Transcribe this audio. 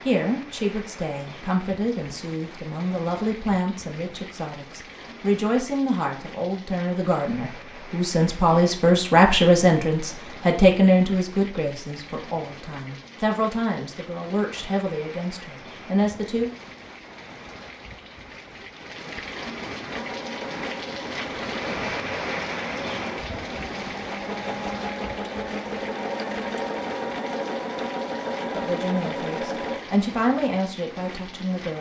Here she would stay, comforted and soothed among the lovely plants and rich exotics, rejoicing the heart of old Turner the gardener, who, since Polly's first rapturous entrance, had taken her into his good graces for all time. Several times the girl lurched heavily against her, and as the two and she finally answered it by touching the girl